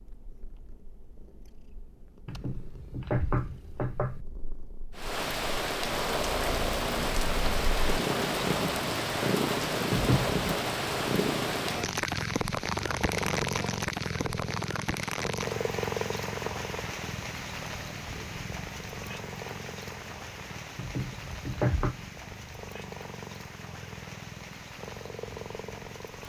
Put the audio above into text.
(no speech)